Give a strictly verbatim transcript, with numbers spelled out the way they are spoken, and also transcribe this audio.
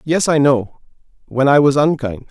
Yes, I know. When I was unkind.